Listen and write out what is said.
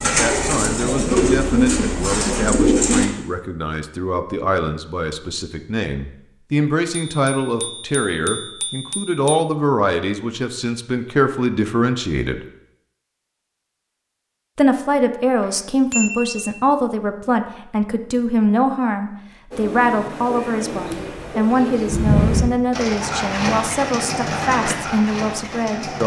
At that time, there was no definite and well-established breed recognized throughout the islands by a specific name. The embracing title of terrier included all the varieties which have since been carefully differentiated. Then a flight of arrows came from the bushes, and although they were blunt and could do him no harm, they rattled all over his body, and one hit his nose and another his chin, while several stuck fast in the loaves of bread.